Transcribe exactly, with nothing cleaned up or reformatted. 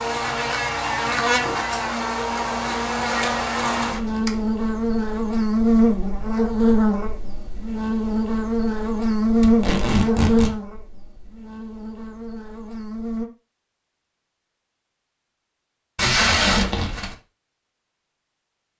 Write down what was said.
(no speech)